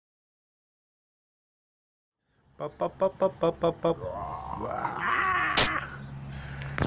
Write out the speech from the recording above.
(no speech)